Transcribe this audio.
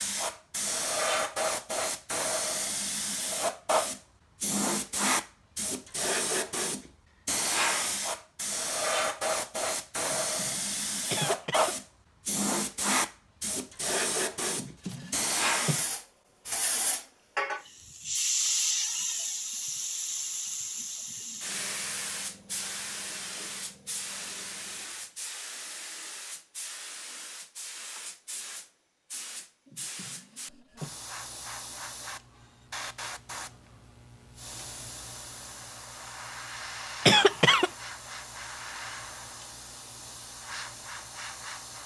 (no speech)